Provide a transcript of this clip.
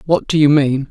What do you mean?